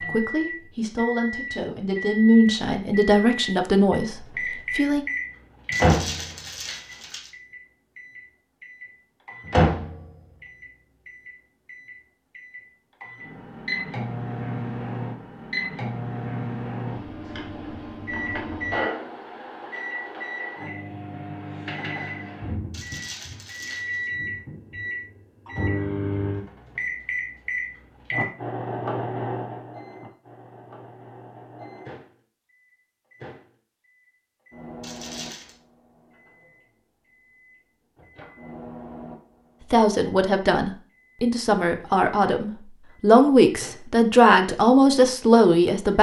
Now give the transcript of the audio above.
Quickly, he stole on tiptoe in the dim moonshine in the direction of the noise, feeling... Thousand would have done, in the summer or autumn. Long weeks that dragged almost as slowly as the